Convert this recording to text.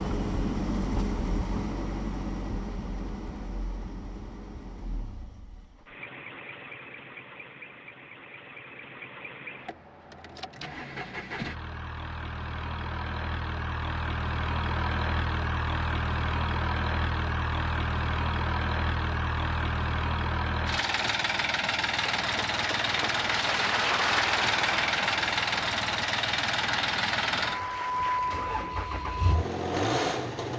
(no speech)